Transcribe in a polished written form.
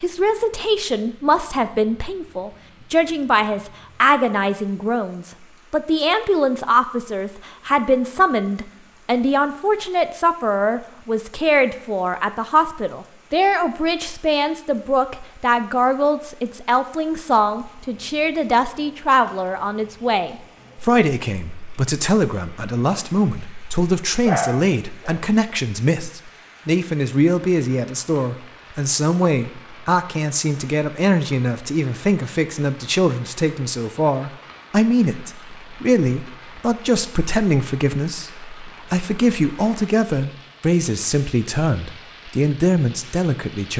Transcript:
His recitation must have been painful, judging by his agonizing groans, but the ambulance officers had been summoned, and the unfortunate sufferer was cared for at the hospital. There a bridge spans the brook that gargles its elfling song to cheer the dusty traveler on its way. Friday came, but a telegram at the last moment told of trains delayed and connections missed. Nathan is real busy at the store, and some way I can't seem to get up energy enough to even think of fixing up the children to take them so far. I mean it, really, not just pretending forgiveness. I forgive you altogether. Phrases simply turned, the endearments delicately